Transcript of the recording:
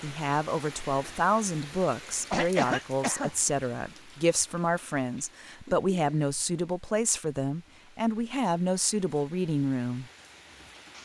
We have over 12,000 books, periodicals, etc., gifts from our friends, but we have no suitable place for them, and we have no suitable reading room.